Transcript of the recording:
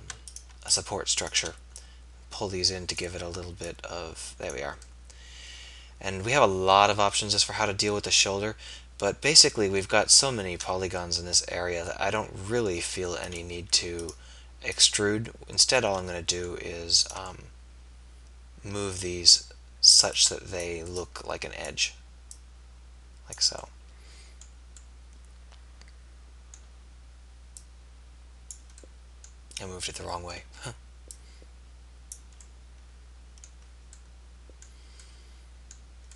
a support structure. Pull these in to give it a little bit of, there we are. And we have a lot of options just for how to deal with the shoulder, but basically we've got so many polygons in this area that I don't really feel any need to extrude. Instead, all I'm going to do is move these such that they look like an edge, like so. I moved it the wrong way.